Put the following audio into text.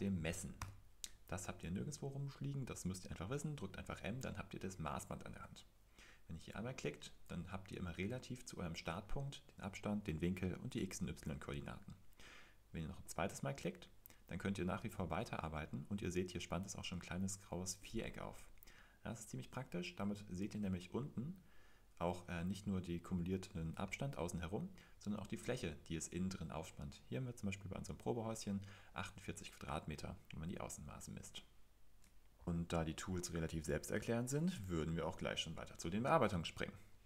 dem Messen. Das habt ihr nirgendwo rumliegen, das müsst ihr einfach wissen. Drückt einfach M, dann habt ihr das Maßband an der Hand. Wenn ihr hier einmal klickt, dann habt ihr immer relativ zu eurem Startpunkt den Abstand, den Winkel und die X- und Y-Koordinaten. Wenn ihr noch ein zweites Mal klickt, dann könnt ihr nach wie vor weiterarbeiten und ihr seht, hier spannt es auch schon ein kleines graues Viereck auf. Das ist ziemlich praktisch, damit seht ihr nämlich unten auch nicht nur den kumulierten Abstand außen herum, sondern auch die Fläche, die es innen drin aufspannt. Hier haben wir zum Beispiel bei unserem Probehäuschen 48 Quadratmeter, wenn man die Außenmaße misst. Und da die Tools relativ selbsterklärend sind, würden wir auch gleich schon weiter zu den Bearbeitungen springen.